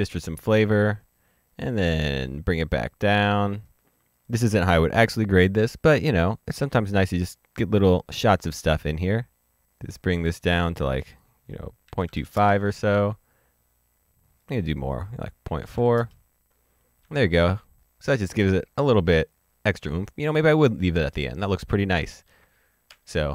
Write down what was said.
just for some flavor, and then bring it back down. This isn't how I would actually grade this, but you know, it's sometimes nice to just get little shots of stuff in here. Just bring this down to like, you know, 0.25 or so. I'm gonna do more, like 0.4. There you go. So that just gives it a little bit extra oomph. You know, maybe I would leave it at the end. That looks pretty nice. So